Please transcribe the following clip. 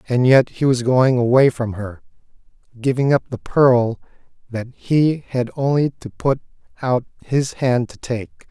and yet he was going away from her, giving up the pearl that he had only to put out his hand to take.